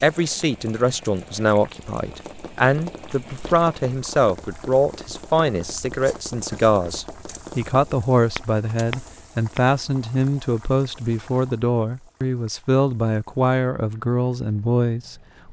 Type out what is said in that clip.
Every seat in the restaurant was now occupied, and the proprietor himself had brought his finest cigarettes and cigars. He caught the horse by the head and fastened him to a post before the door. He was filled by a choir of girls and boys,